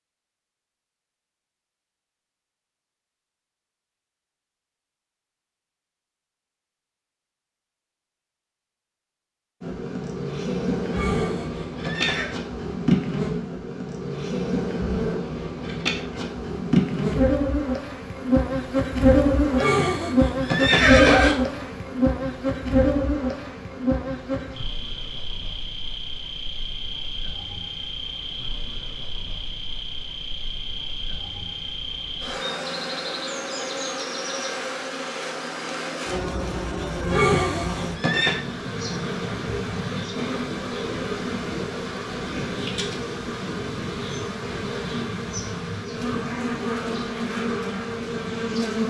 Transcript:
(no speech)